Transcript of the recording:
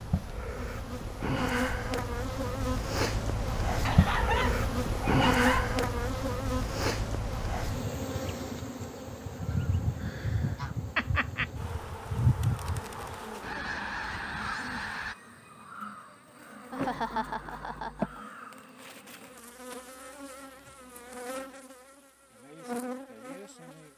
Amazing.